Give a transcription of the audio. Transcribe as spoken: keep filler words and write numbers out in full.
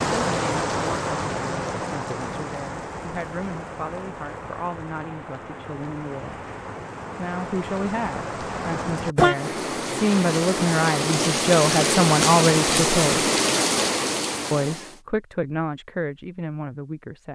Who had room in his fatherly heart for all the naughty, neglected children in the world. Now, who shall we have? asked Mister Bear, seeing by the look in her eyes Missus Joe had someone all ready to propose. Boys, quick to acknowledge courage even in one of the weaker sex.